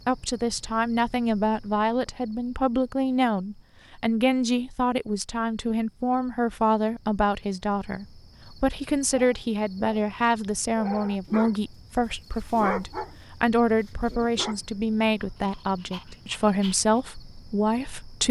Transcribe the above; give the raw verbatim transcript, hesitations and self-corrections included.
Up to this time nothing about Violet had been publicly known, and Genji thought it was time to inform her father about his daughter. But he considered he had better have the ceremony of Mogi first performed, and ordered preparations to be made with that object, for himself, wife,